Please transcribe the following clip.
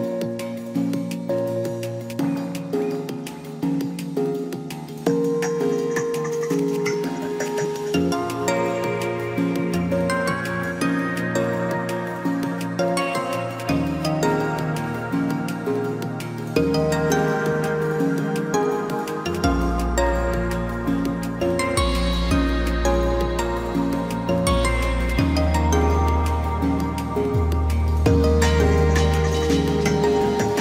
(no speech)